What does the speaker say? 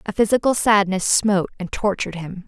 A physical sadness smote and tortured him.